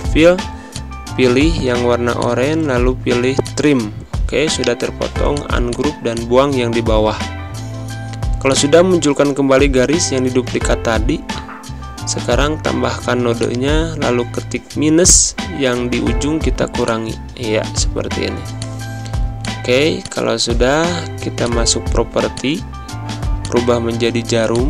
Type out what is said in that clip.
pilih yang warna oranye, lalu pilih trim. Oke, sudah terpotong, ungroup dan buang yang di bawah. Kalau sudah munculkan kembali garis yang diduplikat tadi, sekarang tambahkan nodenya, lalu ketik minus, yang di ujung kita kurangi. Ya, seperti ini. Oke, kalau sudah, kita masuk properti, rubah menjadi jarum.